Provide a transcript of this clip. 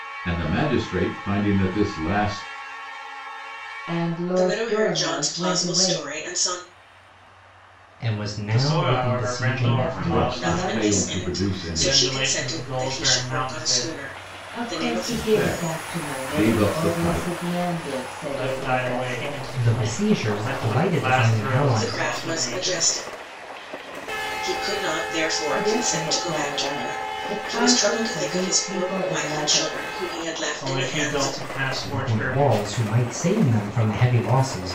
And the magistrate, finding that this last... And Lord the widow heard John's plausible story and saw... And was now looking to see him nothing to produce, so she consented that he should work on a schooner. The name of the besiegers delighted to find him allies. The craft was majestic. He could not, therefore, consent to go back to her. He was troubled to think of his poor wife and children, whom he had left in the hands of the walls, who might save them from the heavy losses